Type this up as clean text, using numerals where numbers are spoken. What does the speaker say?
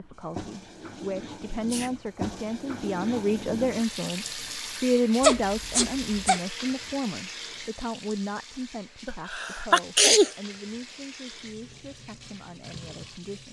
difficulty, which, depending on circumstances beyond the reach of their influence, created more doubts and uneasiness than the former. The Count would not consent to tax the tow, and the Venetians refused to accept him on any other condition.